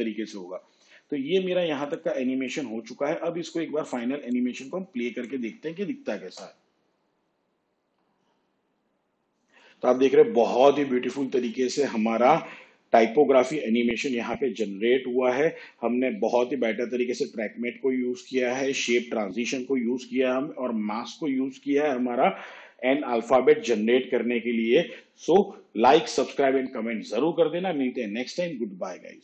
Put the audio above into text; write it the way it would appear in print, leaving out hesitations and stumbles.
तरीके से होगा। तो ये मेरा यहाँ तक का एनिमेशन हो चुका है। अब इसको एक बार फाइनल एनिमेशन को हम प्ले करके देखते हैं कि दिखता कैसा है। तो आप देख रहे हैं बहुत ही ब्यूटीफुल तरीके से हमारा टाइपोग्राफी एनिमेशन यहाँ पे जनरेट हुआ है। हमने बहुत ही बेटर तरीके से ट्रैकमेट को यूज किया है, शेप ट्रांजिशन को यूज किया है और मास्क को यूज किया है हमारा एन अल्फाबेट जनरेट करने के लिए। So like, subscribe and comment जरूर कर देना। मिलते हैं next time. Good bye guys.